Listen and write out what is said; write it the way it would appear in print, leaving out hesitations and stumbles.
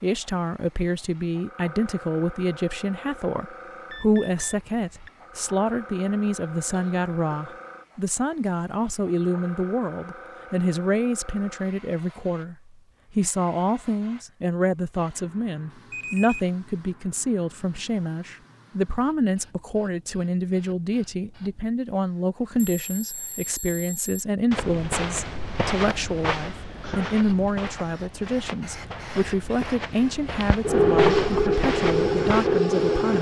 Ishtar appears to be identical with the Egyptian Hathor, who as Sekhet slaughtered the enemies of the sun god Ra. The sun god also illumined the world, and his rays penetrated every quarter. He saw all things and read the thoughts of men. Nothing could be concealed from Shamash. The prominence accorded to an individual deity depended on local conditions, experiences, and influences, intellectual life, and immemorial tribal traditions, which reflected ancient habits of life and perpetuated the doctrines of eponymous